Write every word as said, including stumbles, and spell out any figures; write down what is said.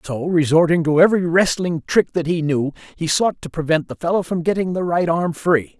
So, resorting to every wrestling trick that he knew, he sought to prevent the fellow from getting the right arm free.